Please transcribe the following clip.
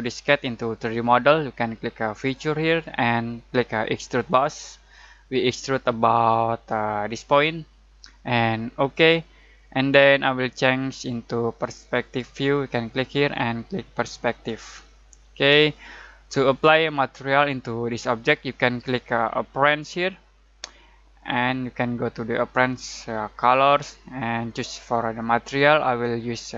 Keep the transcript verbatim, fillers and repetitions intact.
diskette into three D model, you can click a feature here and click a extrude boss. We extrude about uh, this point and okay, and then I will change into perspective view. You can click here and click perspective. Okay, to apply a material into this object, you can click uh, appearance here and you can go to the appearance uh, colors and choose for the material. I will use